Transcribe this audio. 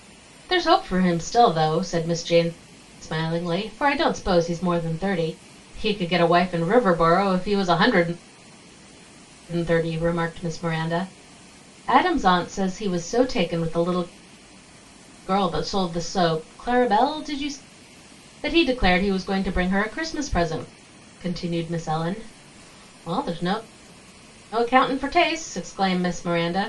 "There's hope for him still, though," said Miss Jane smilingly, "for I don't suppose he's more than 30. He could get a wife in Riverboro if he was 130, remarked Miss Miranda. "Adam's aunt says he was so taken with the little girl that sold the soap, Clarabelle, did you, that he declared he was going to bring her a Christmas present," continued Miss Ellen. "Well, there's no accounting for tastes," exclaimed Miss Miranda.